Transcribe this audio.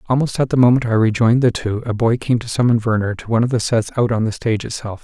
Almost at the moment I rejoined the two, a boy came to summon Werner to one of the sets out on the stage itself.